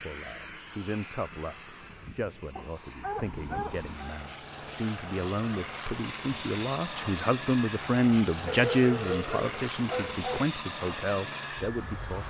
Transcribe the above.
Poor lad, he's in tough luck. Just when he ought to be thinking of getting married. Seemed to be alone with pretty Cynthia Larch, whose husband was a friend of judges and politicians who frequent his hotel. There would be talk